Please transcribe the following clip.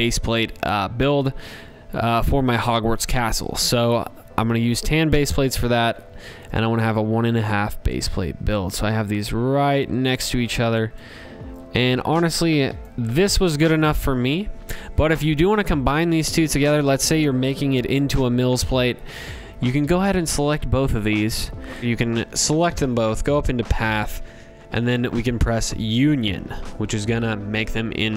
base plate build for my Hogwarts castle. So I'm going to use tan base plates for that, and I want to have a 1.5 base plate build. So I have these right next to each other, and honestly this was good enough for me. But if you do want to combine these two together, let's say you're making it into a mills plate, you can go ahead and select both of these. You can select them both, go up into path, and then we can press union, which is gonna make them in